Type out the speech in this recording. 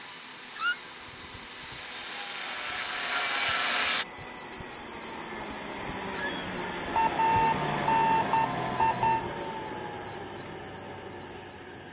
(no speech)